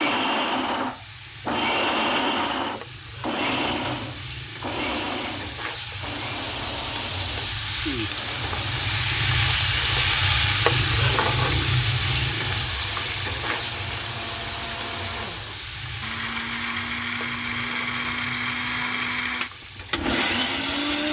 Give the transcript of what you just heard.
(no speech)